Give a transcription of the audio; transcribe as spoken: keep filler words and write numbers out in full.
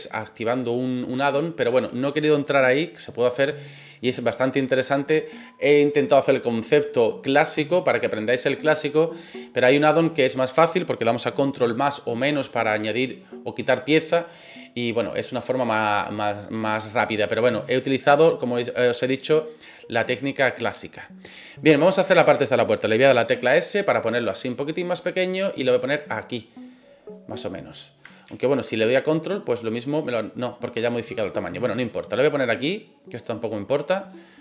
activando un, un add-on, pero bueno, no he querido entrar ahí, se puede hacer y es bastante interesante. He intentado hacer el concepto clásico para que aprendáis el clásico, pero hay un add-on que es más fácil porque damos a control más o menos para añadir o quitar pieza y bueno, es una forma más, más, más rápida, pero bueno, he utilizado, como os he dicho, la técnica clásica. Bien, vamos a hacer la parte de la puerta. Le voy a dar la tecla S para ponerlo así un poquitín más pequeño y lo voy a poner aquí, más o menos. Aunque bueno, si le doy a control, pues lo mismo, me lo... no, porque ya he modificado el tamaño. Bueno, no importa, lo voy a poner aquí, que esto tampoco me importa.